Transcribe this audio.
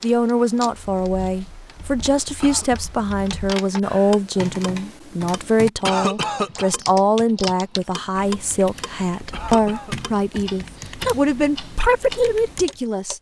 The owner was not far away, for just a few steps behind her was an old gentleman, not very tall, dressed all in black with a high silk hat. "Cried Edith. "That would have been perfectly ridiculous.